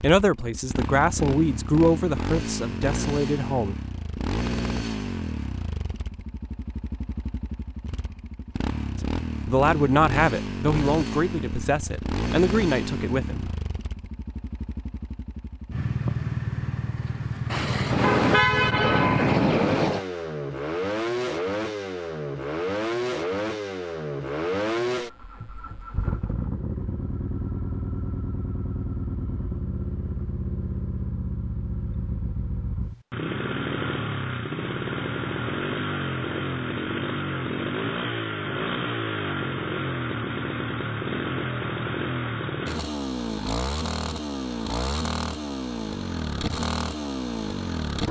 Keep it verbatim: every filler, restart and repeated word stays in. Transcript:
In other places, the grass and weeds grew over the hearths of desolated homes. The lad would not have it, though he longed greatly to possess it, and the Green Knight took it with him.